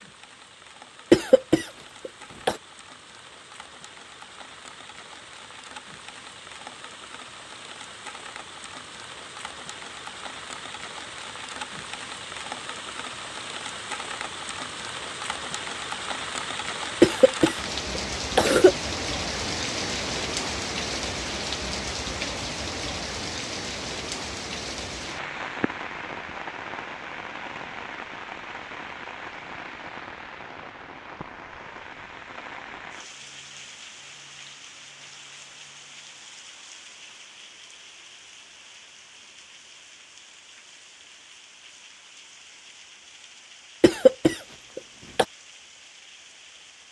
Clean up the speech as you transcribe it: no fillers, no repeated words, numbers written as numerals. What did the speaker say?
(no speech)